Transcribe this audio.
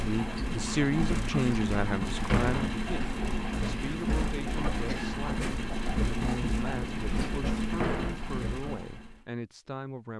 The series of changes I have described. The speed of rotation gets slackened, and the push further and further away, and its time of